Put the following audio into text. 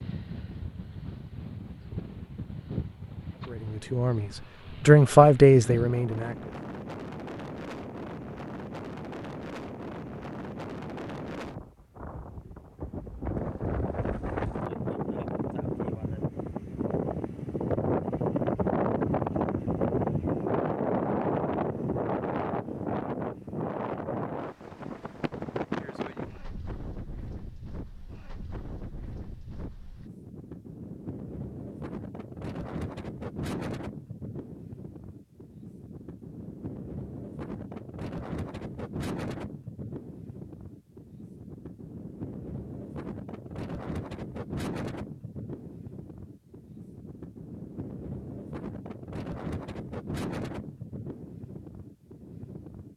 Separating the two armies. During 5 days, they remained inactive.